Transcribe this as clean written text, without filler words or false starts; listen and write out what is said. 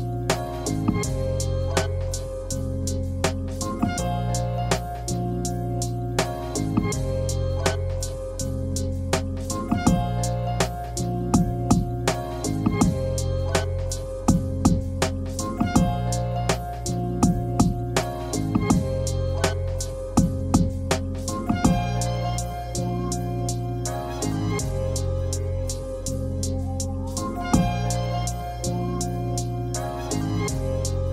(no speech)